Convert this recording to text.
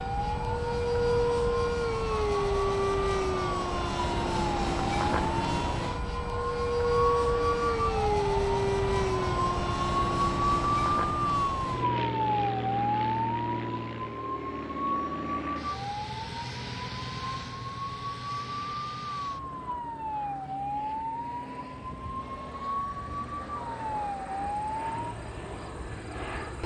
(no speech)